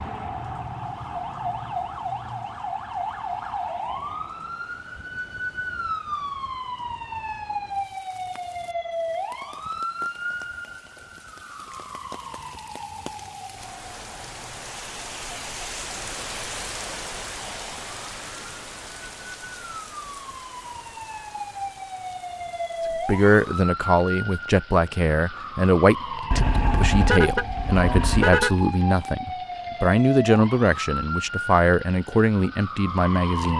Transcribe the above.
Bigger than a collie with jet black hair and a white bushy tail, and I could see absolutely nothing. But I knew the general direction in which to fire and accordingly emptied my magazine